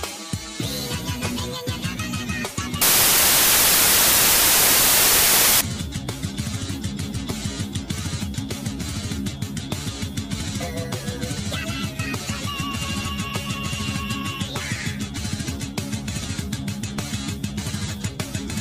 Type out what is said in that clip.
(no speech)